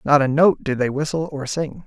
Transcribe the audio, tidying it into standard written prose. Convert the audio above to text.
Not a note did they whistle or sing.